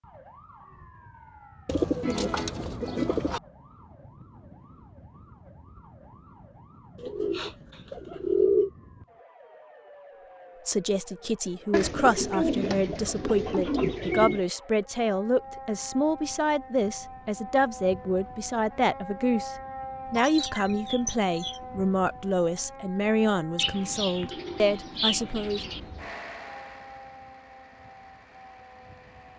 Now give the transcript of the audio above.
suggested Kitty, who was cross after her disappointment. The gobbler's spread tail looked as small beside this as a dove's egg would beside that of a goose. "Now you've come, you can play," remarked Lois, and Marianne was consoled. "Dead, I suppose."